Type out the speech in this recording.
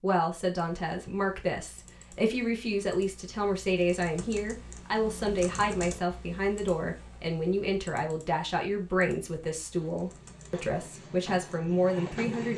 "Well," said Dantès, "mark this. If you refuse at least to tell Mercédès I am here, I will someday hide myself behind the door, and when you enter I will dash out your brains with this stool." Fortress, which has for more than 300